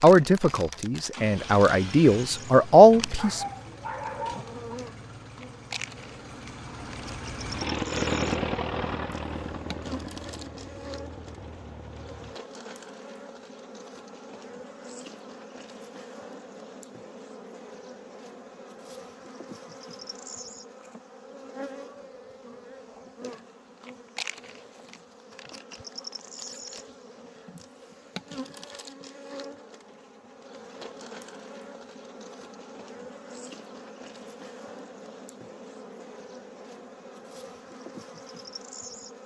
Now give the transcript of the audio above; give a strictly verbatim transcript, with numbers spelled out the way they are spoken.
Our difficulties and our ideals are all pieces.